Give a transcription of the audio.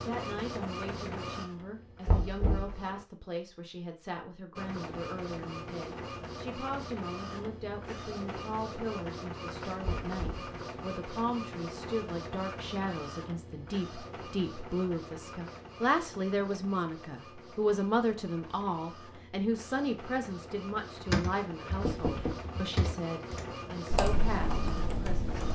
That night on the way to her chamber, as the young girl passed the place where she had sat with her grandmother earlier in the day, she paused a moment and looked out between the tall pillars into the starlit night, where the palm trees stood like dark shadows against the deep, deep blue of the sky. Lastly, there was Monica, who was a mother to them all, and whose sunny presence did much to enliven the household, for she said, "And so passed the presence